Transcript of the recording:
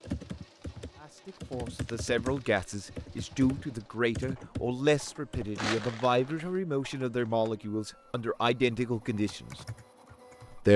The elastic force of the several gases is due to the greater or less rapidity of the vibratory motion of their molecules under identical conditions.